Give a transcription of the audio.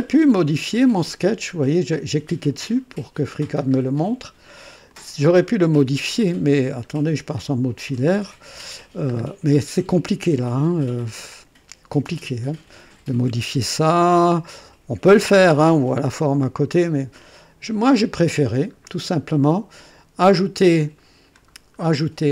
J'ai pu modifier mon sketch, vous voyez, j'ai cliqué dessus pour que FreeCAD me le montre. J'aurais pu le modifier, mais attendez, je passe en mode filaire. Mais c'est compliqué là, compliqué de modifier ça. On peut le faire, on voit la forme à côté, mais moi j'ai préféré tout simplement ajouter